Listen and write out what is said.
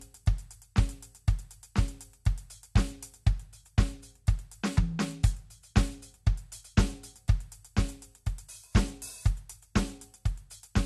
(no speech)